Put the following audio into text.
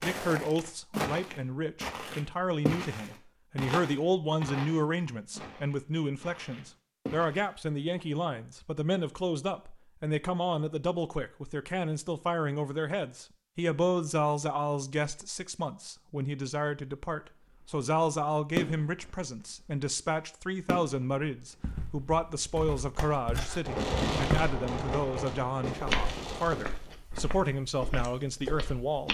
Nick heard oaths ripe and rich, entirely new to him, and he heard the old ones in new arrangements, and with new inflections. There are gaps in the Yankee lines, but the men have closed up, and they come on at the double quick, with their cannon still firing over their heads. He abode Zalzaal's guest 6 months, when he desired to depart. So Zalzaal gave him rich presents, and dispatched 3,000 Marids, who brought the spoils of Karaj city, and added them to those of Jahan Shah farther, supporting himself now against the earthen wall.